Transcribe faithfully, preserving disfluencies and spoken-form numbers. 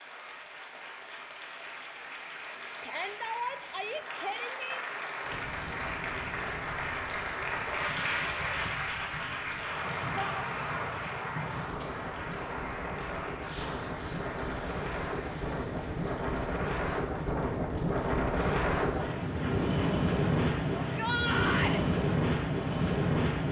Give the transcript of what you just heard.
ten dollars? Are you kidding me?